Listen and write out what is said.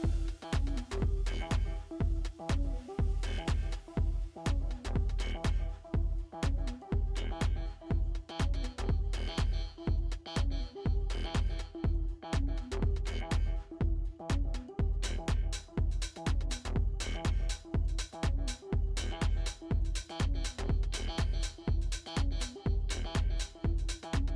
(no speech)